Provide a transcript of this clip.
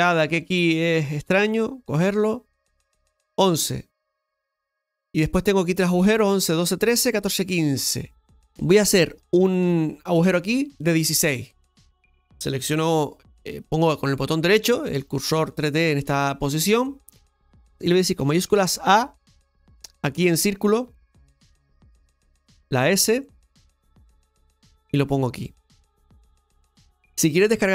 Nada, que aquí es extraño cogerlo. 11. Y después tengo aquí 3 agujeros. 11, 12, 13, 14, 15. Voy a hacer un agujero aquí de 16. Selecciono, pongo con el botón derecho el cursor 3D en esta posición. Y le voy a decir con mayúsculas A, aquí en círculo, la S, y lo pongo aquí. Si quieres descargar